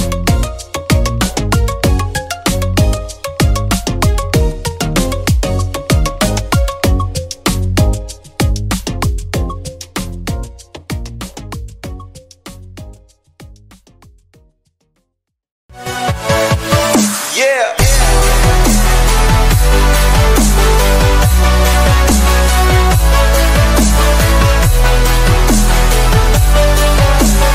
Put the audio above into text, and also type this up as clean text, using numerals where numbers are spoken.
(no speech)